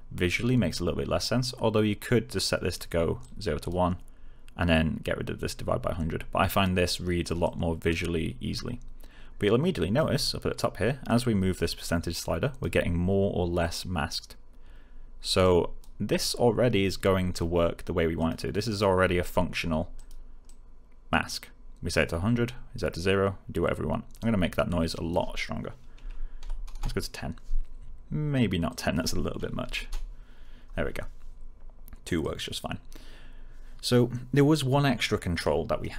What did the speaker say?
visually makes a little bit less sense, although you could just set this to go 0 to 1 and then get rid of this divide by 100. But I find this reads a lot more visually easily. But you'll immediately notice up at the top here, as we move this percentage slider, we're getting more or less masked. So this already is going to work the way we want it to. This is already a functional mask. We set it to 100, we set it to 0, do whatever we want. I'm going to make that noise a lot stronger. Let's go to 10. Maybe not 10, that's a little bit much. There we go. 2 works just fine. So there was one extra control that we